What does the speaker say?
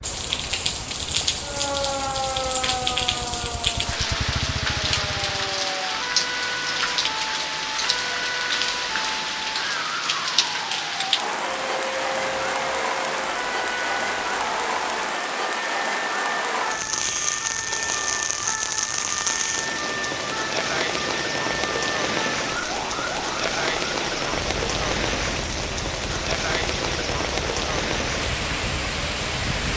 (no speech)